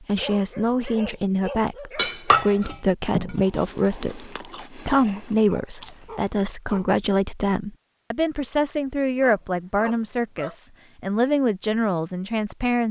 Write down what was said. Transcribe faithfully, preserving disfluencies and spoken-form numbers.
and she has no hinge in her back," grinned the cat made of worsted. "Come, neighbours, let us congratulate them." "I've been processing through Europe like Barnum's Circus, and living with generals in transparency